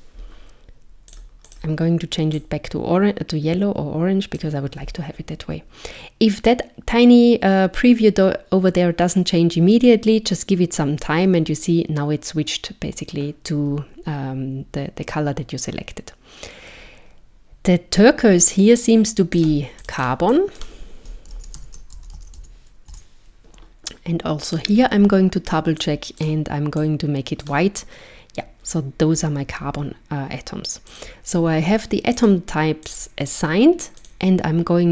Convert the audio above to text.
I'm going to change it back to yellow or orange because I would like to have it that way. If that tiny preview over there doesn't change immediately, just give it some time and you see now it's switched basically to the color that you selected. The turquoise here seems to be carbon. And also here I'm going to double check and I'm going to make it white. Yeah, so those are my carbon atoms. So I have the atom types assigned and I'm going